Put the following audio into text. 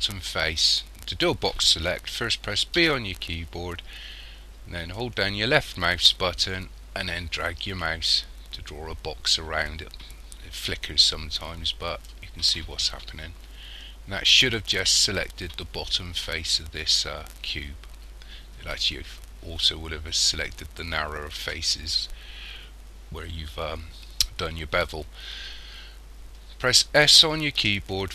bottom face. To do a box select, first press B on your keyboard, and then hold down your left mouse button and then drag your mouse to draw a box around it. It flickers sometimes, but you can see what's happening. And that should have just selected the bottom face of this cube. It actually also would have selected the narrower faces where you've done your bevel. Press S on your keyboard